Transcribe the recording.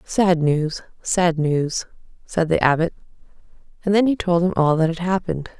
"Sad news, said the abbot, and then he told him all that had happened.